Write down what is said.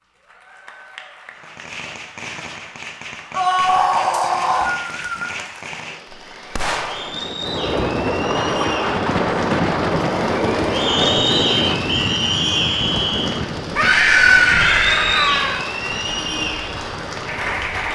(no speech)